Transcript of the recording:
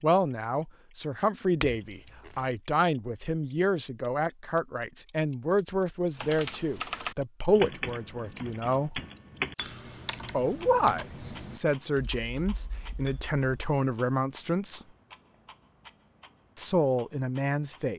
Well now, Sir Humphrey Davy. I dined with him years ago at Cartwright's, and Wordsworth was there too. The poet Wordsworth, you know." "Oh, why?" said Sir James, in a tender tone of remonstrance. "Soul in a man's face.